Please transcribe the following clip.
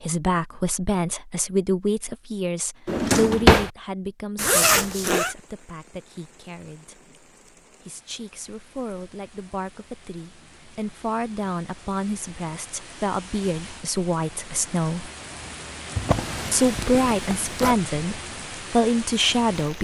His back was bent as with the weight of years, slowly it had become so from the weight of the pack that he carried. His cheeks were furrowed like the bark of a tree, and far down upon his breast fell a beard as white as snow. So bright and splendid, fell into shadow